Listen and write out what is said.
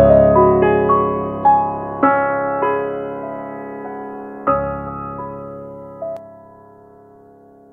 (no speech)